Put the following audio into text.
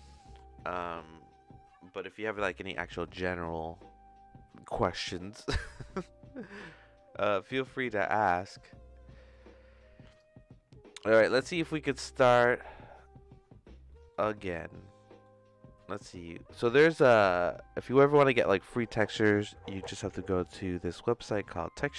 But if you have like any actual general questions, feel free to ask. Alright, let's see if we could start again. Let's see. So there's if you ever want to get like free textures, you just have to go to this website called Texture.